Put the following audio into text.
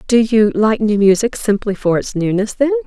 Do you like new music simply for its newness then?